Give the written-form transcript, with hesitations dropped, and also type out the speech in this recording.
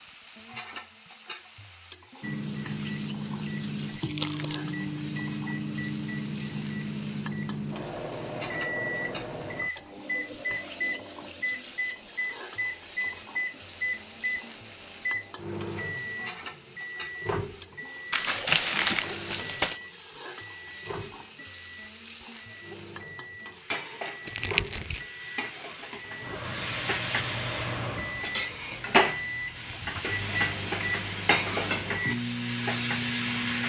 (no speech)